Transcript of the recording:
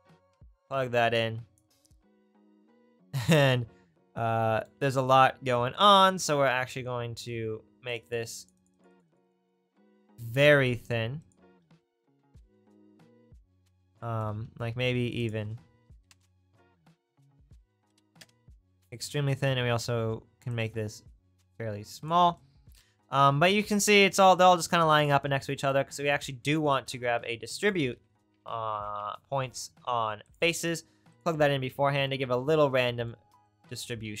Plug that in. And there's a lot going on, so we're actually going to make this very thin. Like maybe even extremely thin, and we also can make this fairly small. But you can see they're all just kind of lining up next to each other, because we actually do want to grab a distribute points on faces. Plug that in beforehand to give a little random distribution.